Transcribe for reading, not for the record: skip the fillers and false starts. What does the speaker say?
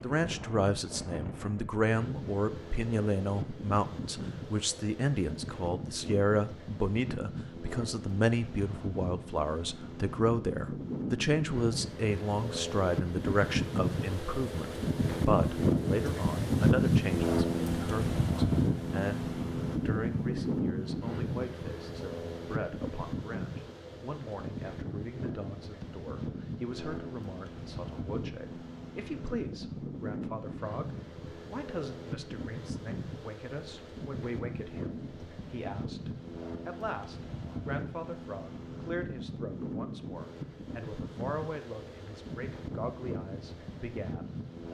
The ranch derives its name from the Graham or Peñaleno Mountains, which the Indians called the Sierra Bonita because of the many beautiful wildflowers that grow there. The change was a long stride in the direction of improvement, but later on another change was made to hurricanes, and during recent years only white faces have been bred upon the ranch. One morning, after greeting the dogs at the door, he was heard to remark in sotto voce, "If you please, Grandfather Frog, why doesn't Mr. Greensnake wink at us when we wink at him?" he asked. At last, Grandfather Frog cleared his throat once more, and with a faraway look in his great goggly eyes, began.